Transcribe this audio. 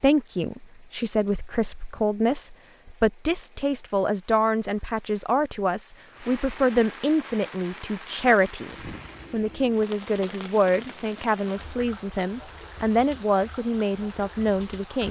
"Thank you," she said with crisp coldness, "but distasteful as darns and patches are to us, we prefer them infinitely to charity." When the king was as good as his word, Saint Kavin was pleased with him, and then it was that he made himself known to the king.